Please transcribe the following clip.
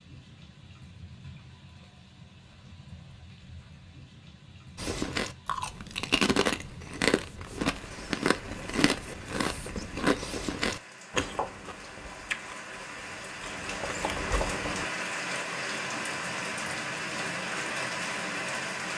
(no speech)